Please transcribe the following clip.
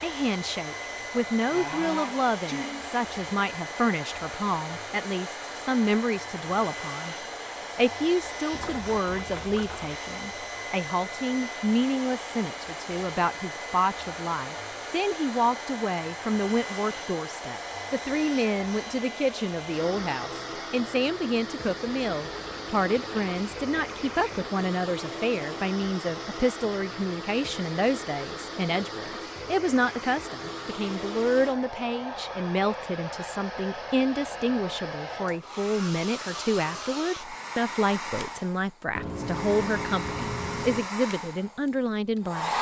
A handshake, with no thrill of love in it, such as might have furnished her palm, at least, some memories to dwell upon. A few stilted words of leave-taking, a halting, meaningless sentence or two about his botch of life. Then he walked away from the Wentworth doorstep. The three men went to the kitchen of the old house, and Sam began to cook a meal. Parted friends did not keep up with one another's affairs by means of epistolary communication in those days in Edgewood. It was not the custom. It became blurred on the page and melted into something indistinguishable for a full minute or two afterward. Enough lifeboats and life rafts to hold her company is exhibited and underlined in black.